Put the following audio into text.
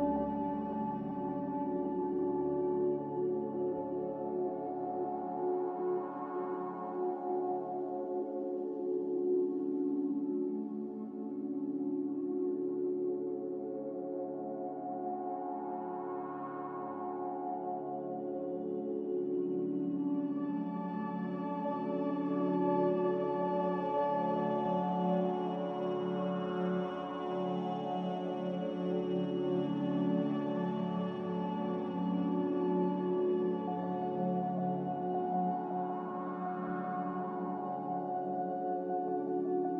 (no speech)